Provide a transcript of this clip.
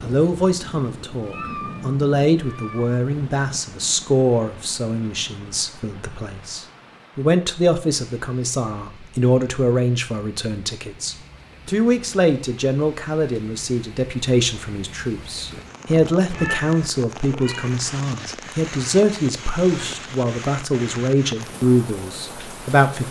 A low-voiced hum of talk, underlaid with the whirring bass of a score of sewing machines, filled the place. We went to the office of the Commissar in order to arrange for our return tickets. 2 weeks later, General Kaledin received a deputation from his troops. He had left the Council of People's Commissars. He had deserted his post while the battle was raging. Rubles, about